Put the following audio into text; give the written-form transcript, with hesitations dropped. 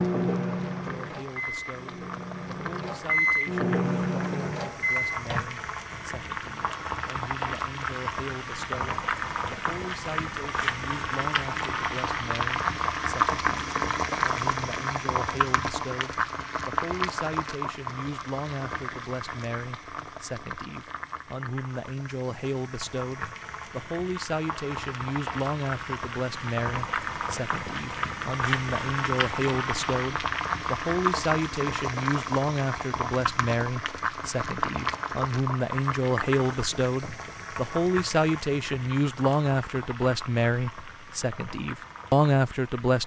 Hail bestowed, holy salutation, the blessed Mary, etc. And whom the angel hail bestowed, holy salutation used long after the blessed Mary, etc. And whom the angel hail bestowed, the holy salutation used long after the blessed Mary, second Eve. On whom the angel hail bestowed, the holy salutation used long after the blessed Mary, second Eve. On whom the angel hail bestowed, the holy salutation used long after the blessed Mary, second Eve. On whom the angel hail bestowed, the holy salutation used long after the blessed Mary, second Eve. Long after the blessed